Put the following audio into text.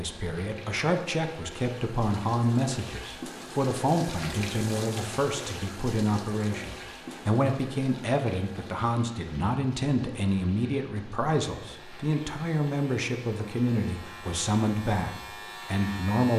this period, a sharp check was kept upon Hahn messages, for the phone plant had been one of the first to be put in operation. And when it became evident that the Hahns did not intend any immediate reprisals, the entire membership of the community was summoned back, and normal